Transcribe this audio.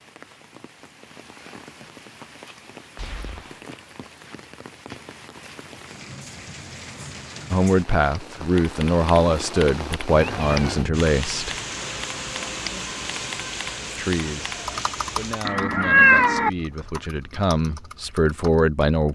Homeward path, Ruth and Norhala stood with white arms interlaced. Trees, but now with none of that speed with which it had come, spurred forward by no